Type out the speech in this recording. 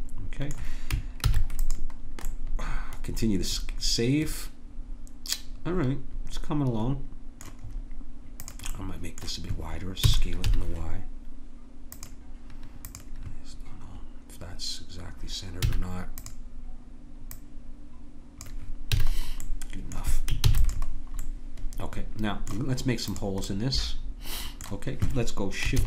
Okay. Continue to save. All right, it's coming along. I might make this a bit wider, scale it in the Y. I just don't know if that's exactly centered or not. Good enough. Okay, now let's make some holes in this. Okay, let's go Shift